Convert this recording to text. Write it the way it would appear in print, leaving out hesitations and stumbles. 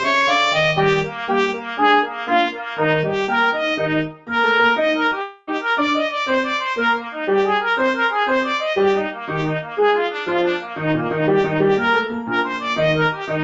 (no speech)